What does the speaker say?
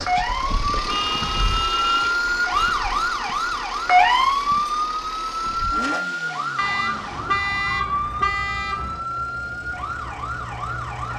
(no speech)